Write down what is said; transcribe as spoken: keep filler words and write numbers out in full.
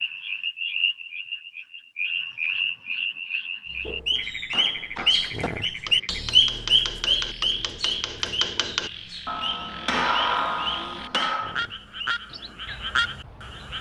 (no speech)